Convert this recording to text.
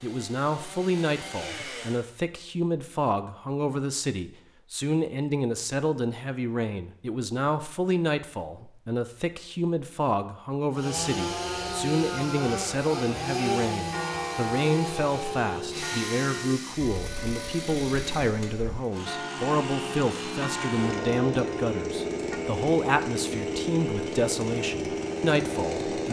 It was now fully nightfall, and a thick, humid fog hung over the city, soon ending in a settled and heavy rain. It was now fully nightfall, and a thick, humid fog hung over the city, soon ending in a settled and heavy rain. The rain fell fast, the air grew cool, and the people were retiring to their homes. Horrible filth festered in the dammed-up gutters. The whole atmosphere teemed with desolation. Nightfall.